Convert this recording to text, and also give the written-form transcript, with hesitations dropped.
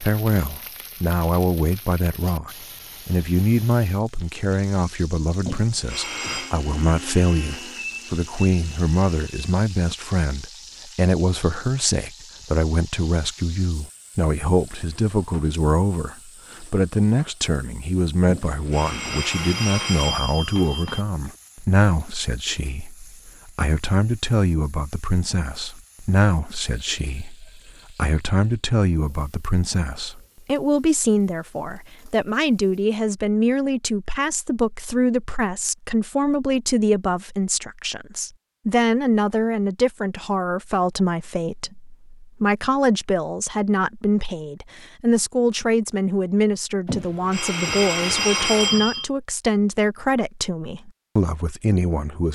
Farewell. Now I will wait by that rock, and if you need my help in carrying off your beloved princess, I will not fail you, for the queen, her mother, is my best friend, and it was for her sake that I went to rescue you." Now he hoped his difficulties were over, but at the next turning he was met by one which he did not know how to overcome. "Now," said she, "I have time to tell you about the princess." "Now," said she, "I have time to tell you about the princess." It will be seen, therefore, that my duty has been merely to pass the book through the press conformably to the above instructions. Then another and a different horror fell to my fate. My college bills had not been paid, and the school tradesmen who administered to the wants of the boys were told not to extend their credit to me. Love with anyone who is